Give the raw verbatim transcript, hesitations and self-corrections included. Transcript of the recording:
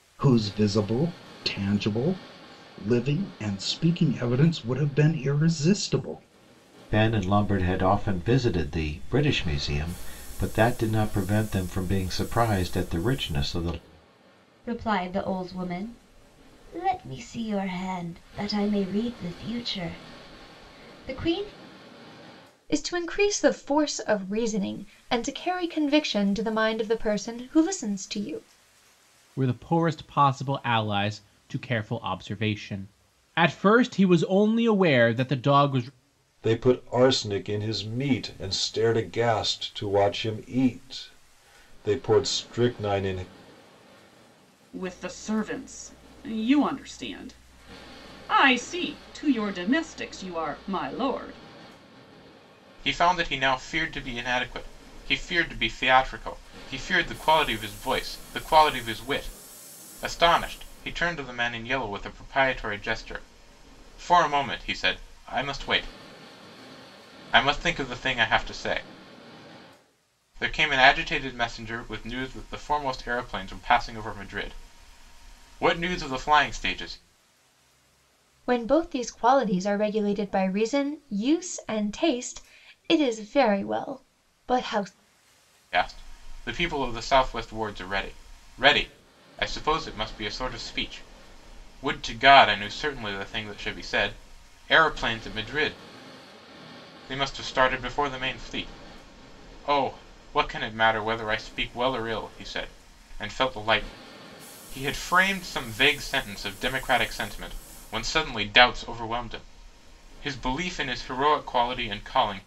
whose visible, tangible, living, and speaking evidence would have been irresistible. Ben and Lambert had often visited the British Museum, but that did not prevent them from being surprised at the richness of the... replied the old woman. Let me see your hand, that I may read the future. The Queen is to increase the force of reasoning, and to carry conviction to the mind of the person who listens to you. Were the poorest possible allies to careful observation. At first he was only aware that the dog was... They put arsenic in his meat and stared aghast to watch him eat. They poured strychnine in... With the servants, you understand. I see, to your domestics you are my lord. He found that he now feared to be inadequate. He feared to be theatrical. He feared the quality of his voice, the quality of his wit. Astonished, he turned to the man in yellow with a proprietary gesture. For a moment, he said, I must wait. I must think of the thing I have to say. There came an agitated messenger with news that the foremost aeroplanes were passing over Madrid. What news of the flying stages? When both these qualities are regulated by reason, use, and taste, it is very well. But how... He asked. The people of the southwest wards are ready. Ready! I suppose it must be a sort of speech. Would to God I knew certainly the thing that should be said. Aeroplanes at Madrid. They must have started before the main fleet. Oh, what can it matter whether I speak well or ill, he said, and felt the light. He had framed some vague sentence of democratic sentiment, when suddenly doubts overwhelmed him. His belief in his heroic quality and calling